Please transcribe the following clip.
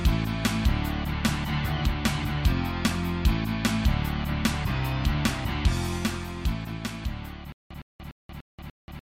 (no speech)